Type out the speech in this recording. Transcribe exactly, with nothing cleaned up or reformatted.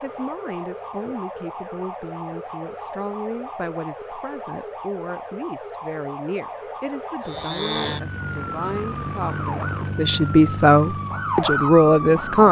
His mind is only capable of being influenced strongly by what is present or at least very near. It is the design of divine providence that this should be so. A rule of this kind